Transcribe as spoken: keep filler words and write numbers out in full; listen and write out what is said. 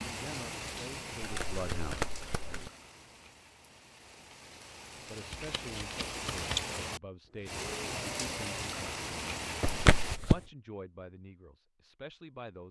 Bloodhound. But especially in such cases as above stated, much enjoyed by the Negroes, especially by those